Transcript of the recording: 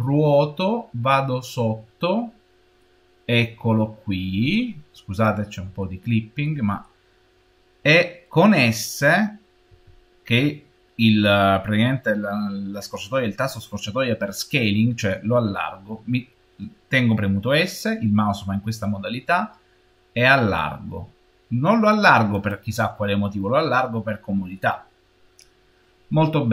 ruoto, vado sotto, eccolo qui, scusate c'è un po' di clipping, ma e con S, che praticamente la scorciatoia, il tasto scorciatoia per scaling, cioè lo allargo, tengo premuto S, il mouse va in questa modalità e allargo. Non lo allargo per chissà quale motivo, lo allargo per comodità. Molto bene.